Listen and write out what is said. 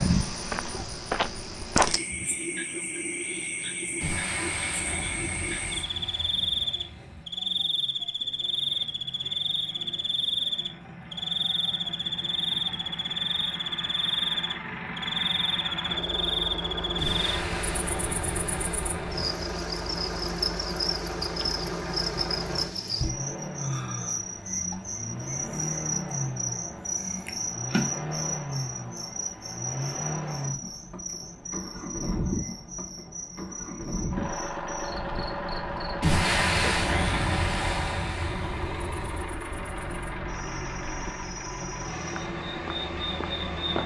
(no speech)